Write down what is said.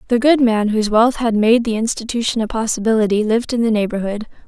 The good man, whose wealth had made the institution a possibility, lived in the neighborhood,